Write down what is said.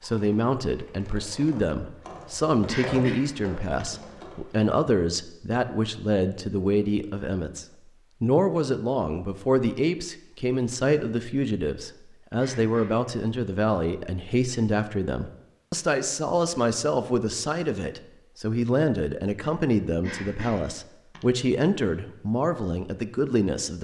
So they mounted and pursued them, some taking the eastern pass, and others that which led to the Wadi of Emmets. Nor was it long before the apes came in sight of the fugitives, as they were about to enter the valley, and hastened after them. Must I solace myself with a sight of it? So he landed and accompanied them to the palace, which he entered, marveling at the goodliness of